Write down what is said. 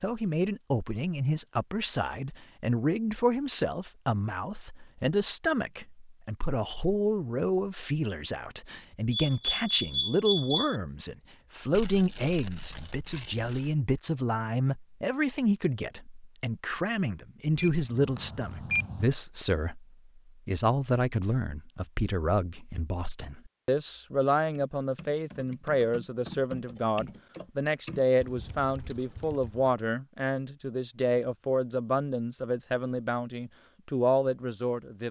So he made an opening in his upper side and rigged for himself a mouth and a stomach, and put a whole row of feelers out, and began catching little worms and floating eggs and bits of jelly and bits of lime, everything he could get, and cramming them into his little stomach. This, sir, is all that I could learn of Peter Rugg in Boston. This, relying upon the faith and prayers of the servant of God, the next day it was found to be full of water, and to this day affords abundance of its heavenly bounty to all that resort thither.